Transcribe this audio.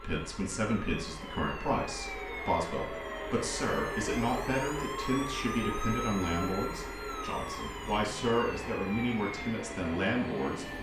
pence when 7 pence is the current price. Boswell. But, sir, is it not better that tenants should be dependent on landlords? Johnson. Why, sir, as there are many more tenants than landlords,